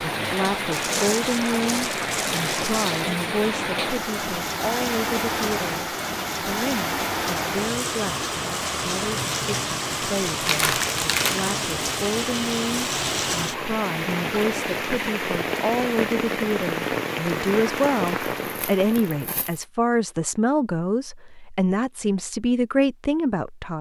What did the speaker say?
Lots of scolding room and pride in a voice that could be heard all over the theater. Elena was very glad that Scully's sister played with her. Lots of scolding room and pride in a voice that could be heard all over the theater. Would do as well, at any rate, as far as the smell goes, and that seems to be the great thing about Todd.